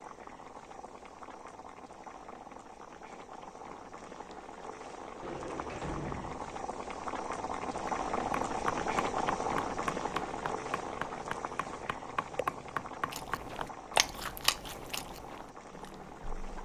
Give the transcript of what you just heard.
(no speech)